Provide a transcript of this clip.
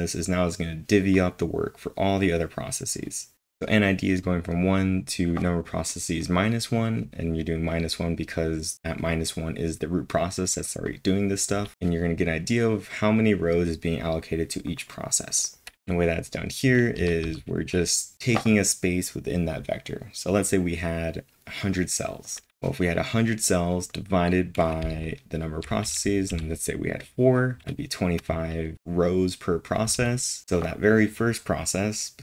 This is now going to divvy up the work for all the other processes. So NID is going from 1 to number of processes -1, and you're doing -1 because that -1 is the root process that's already doing this stuff. And you're going to get an idea of how many rows is being allocated to each process. And the way that's done here is we're just taking a space within that vector. So let's say we had 100 cells. Well, if we had 100 cells divided by the number of processes, and let's say we had 4, that'd be 25 rows per process. So that very first process,